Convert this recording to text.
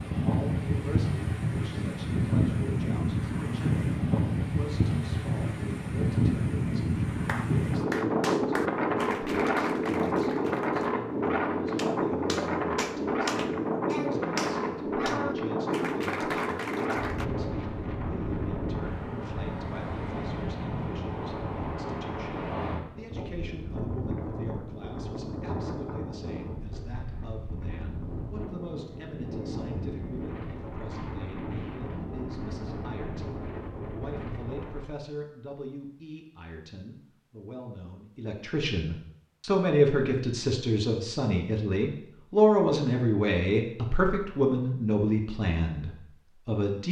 All University, which is actually a bunch of really challenging situation, was too small to take Professor W.E. Ayrton, the well-known electrician. So many of her gifted sisters of sunny Italy, Laura was in every way a perfect woman nobly planned, of a deep